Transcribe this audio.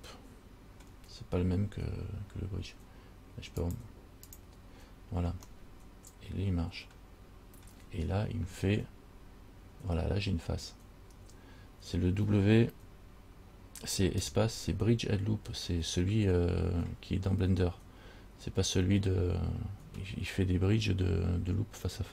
C'est pas le même que le bridge. Là, je peux... Voilà. Et là, il marche. Et là, il me fait... Voilà, là, j'ai une face. C'est le W... C'est espace, c'est bridge head loop. C'est celui qui est dans Blender. C'est pas celui de... Il fait des bridges de loop face à face.